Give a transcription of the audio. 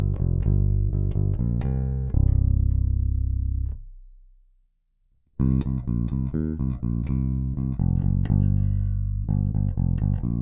(no speech)